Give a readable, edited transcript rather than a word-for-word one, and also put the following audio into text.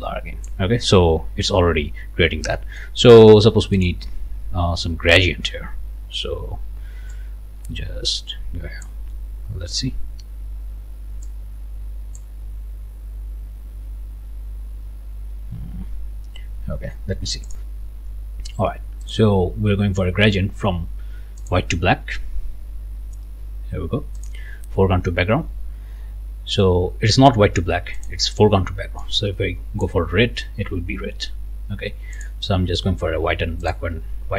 again. Okay, so it's already creating that. So suppose we need some gradient here, so just go here. Let's see. Okay, let me see. All right, so we're going for a gradient from white to black. Here we go. Foreground to background. So it's not white to black, it's foreground to background. So if I go for red, it will be red. Okay, so I'm just going for a white and black one,